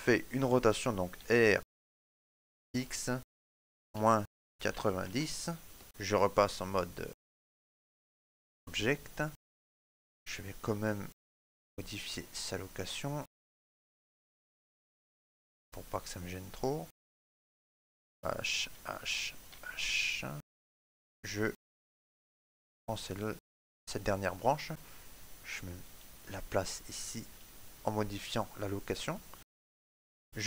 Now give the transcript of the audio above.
fait une rotation, donc RX moins 90. Je repasse en mode Object. Je vais quand même modifier sa location pour pas que ça me gêne trop. H. Je prends cette dernière branche. Je me la place ici en modifiant la location. Je